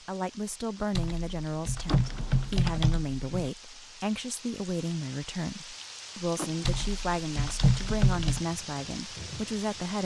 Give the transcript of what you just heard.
A light was still burning in the general's tent, he having remained awake, anxiously awaiting my return. Wilson, the chief wagon master, to bring on his mess wagon, which was at the head